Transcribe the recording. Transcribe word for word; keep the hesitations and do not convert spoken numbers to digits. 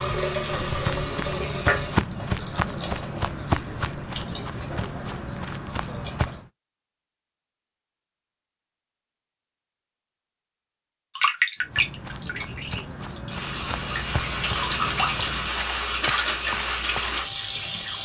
(no speech)